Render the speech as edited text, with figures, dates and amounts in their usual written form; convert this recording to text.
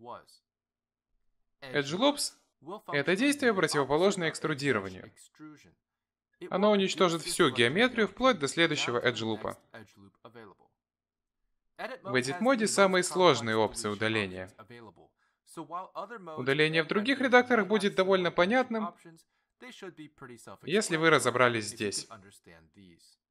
Edge Loops – это действие, противоположное экструдированию. Оно уничтожит всю геометрию вплоть до следующего Edge Loop. В Edit-моде самые сложные опции удаления. Удаление в других редакторах будет довольно понятным, если вы разобрались здесь.